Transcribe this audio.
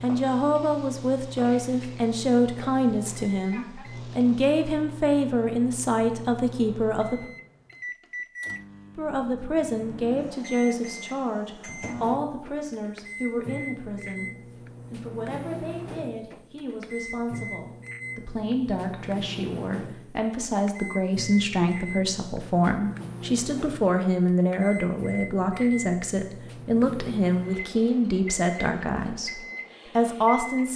And Jehovah was with Joseph, and showed kindness to him, and gave him favor in the sight of the keeper of the prison, gave to Joseph's charge all the prisoners who were in the prison, and for whatever they did, he was responsible. The plain dark dress she wore emphasized the grace and strength of her supple form. She stood before him in the narrow doorway, blocking his exit, and looked at him with keen, deep-set dark eyes. As Austen